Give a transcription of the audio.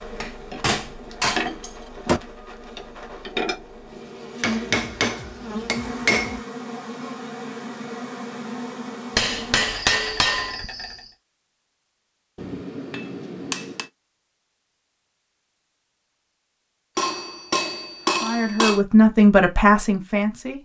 Hired her with nothing but a passing fancy.